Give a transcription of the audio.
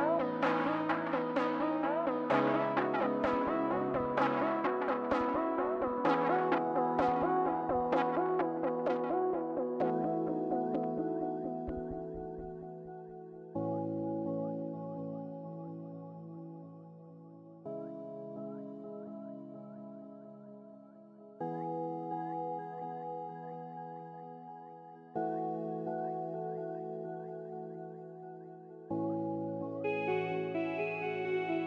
(no speech)